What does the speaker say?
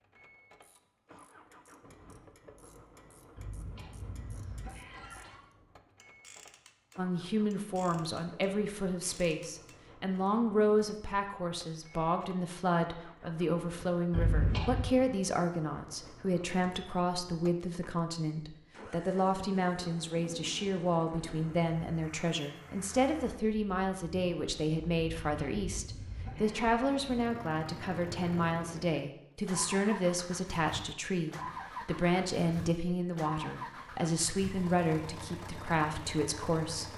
Among human forms on every foot of space, and long rows of pack horses bogged in the flood of the overflowing river. What cared these Argonauts, who had tramped across the width of the continent, that the lofty mountains raised a sheer wall between them and their treasure? Instead of the 30 miles a day which they had made farther east, the travelers were now glad to cover 10 miles a day. To the stern of this was attached a tree, the branch end dipping in the water, as a sweep and rudder to keep the craft to its course.